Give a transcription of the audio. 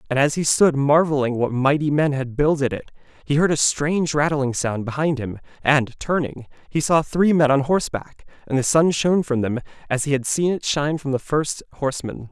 And as he stood marveling what mighty men had builded it, he heard a strange rattling sound behind him, and, turning, he saw 3 men on horseback, and the sun shone from them as he had seen it shine from the first horseman.